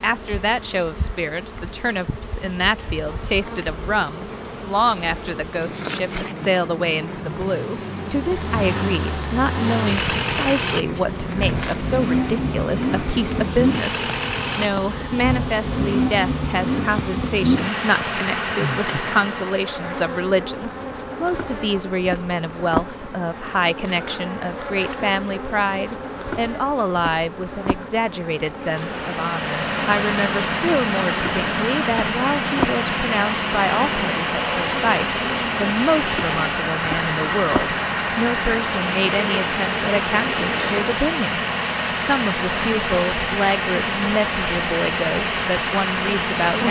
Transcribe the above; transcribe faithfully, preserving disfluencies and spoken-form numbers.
After that show of spirits, the turnips in that field tasted of rum, long after the ghost ship had sailed away into the blue. To this I agreed, not knowing precisely what to make of so ridiculous a piece of business. No, manifestly death has compensations not connected with the consolations of religion. Most of these were young men of wealth, of high connection, of great family pride, and all alive with an exaggerated sense of honor. I remember still more distinctly that while he was pronounced by all parties at first sight the most remarkable man in the world, no person made any attempt at accounting for his opinion. Some of the futile, laggard messenger boy ghosts that one reads about